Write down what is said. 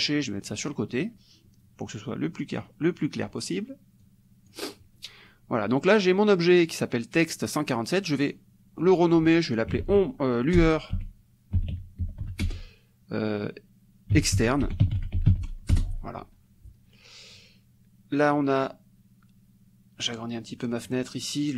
Je vais mettre ça sur le côté, pour que ce soit le plus clair possible. Voilà, donc là j'ai mon objet qui s'appelle texte 147, je vais le renommer, je vais l'appeler lueur externe. Voilà. Là on a, j'agrandis un petit peu ma fenêtre ici,